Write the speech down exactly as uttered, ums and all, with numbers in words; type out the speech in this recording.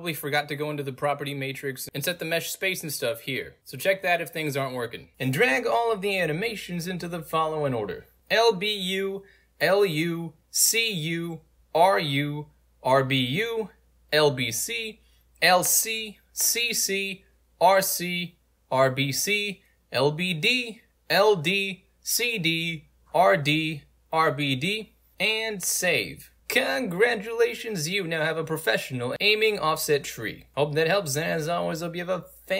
We forgot to go into the property matrix and set the mesh space and stuff here. So check that if things aren't working. And drag all of the animations into the following order. L B U, L U, C U, R U, R B U, L B C, L C, C C, R C, R B C, L B D, L D, C D, R D, R B D, and save. Congratulations, you now have a professional aiming offset tree. Hope that helps, and as always, hope you have a fan